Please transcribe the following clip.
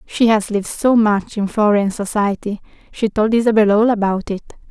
She has lived so much in foreign society. She told Isabel all about it.